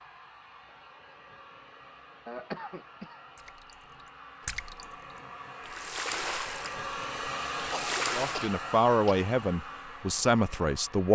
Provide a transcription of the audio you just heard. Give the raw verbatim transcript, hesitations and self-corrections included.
Uh, Lost in a faraway heaven was Samothrace, the